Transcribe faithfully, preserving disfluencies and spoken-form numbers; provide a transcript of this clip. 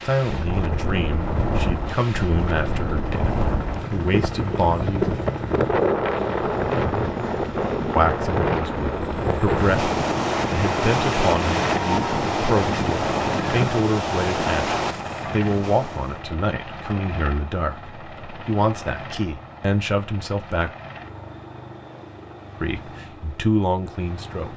Silently, in a dream, she had come to him after her death, her wasted body waxen rosewood, her breath, and had bent upon him beneath approach a faint odor of lighted matches. They will walk on it tonight, coming here in the dark. He wants that key. The man shoved himself back in two long clean strokes.